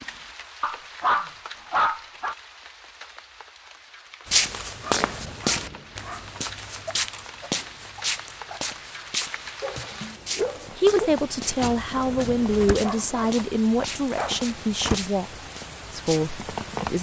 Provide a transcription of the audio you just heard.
He was able to tell how the wind blew and decided in what direction he should walk.